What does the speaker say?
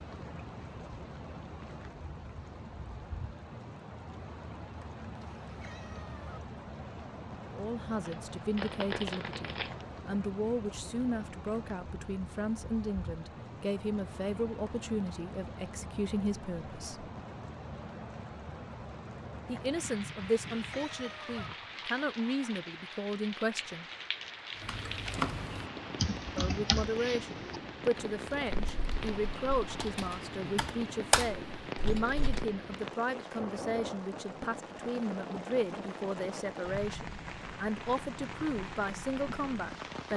All hazards to vindicate his liberty, and the war which soon after broke out between France and England gave him a favourable opportunity of executing his purpose. The innocence of this unfortunate queen cannot reasonably be called in question, with moderation, but to the French, he reproached his master with breach of faith, reminded him of the private conversation which had passed between them at Madrid before their separation, and offered to prove by single combat that